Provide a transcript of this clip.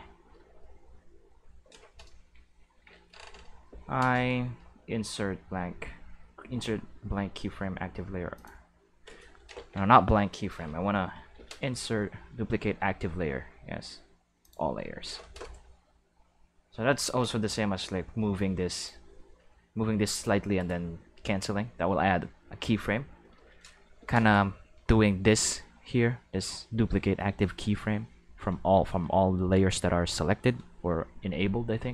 I insert blank keyframe active layer. No, not blank keyframe. I want to insert duplicate active layer. Yes, all layers. So that's also the same as like moving this slightly and then canceling. That will add a keyframe. Kind of doing this here, this duplicate active keyframe from all the layers that are selected or enabled, I think.